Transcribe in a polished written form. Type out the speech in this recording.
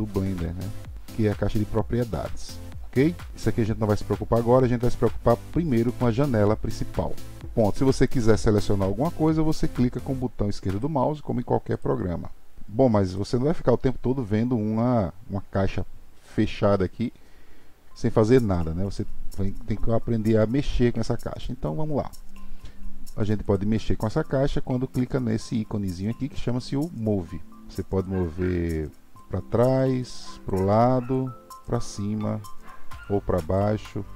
do Blender, né? Que é a caixa de propriedades, ok? Isso aqui a gente não vai se preocupar agora, a gente vai se preocupar primeiro com a janela principal. Ponto. Se você quiser selecionar alguma coisa, você clica com o botão esquerdo do mouse, como em qualquer programa. Bom, mas você não vai ficar o tempo todo vendo uma caixa fechada aqui, sem fazer nada, né? Você tem que aprender a mexer com essa caixa. Então vamos lá. A gente pode mexer com essa caixa quando clica nesse íconezinho aqui que chama-se o Move. Você pode mover para trás, para o lado, para cima ou para baixo.